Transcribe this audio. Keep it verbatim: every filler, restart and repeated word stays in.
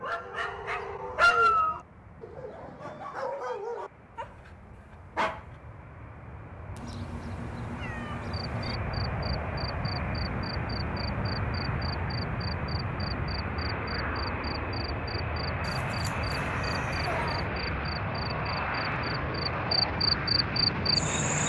(no speech)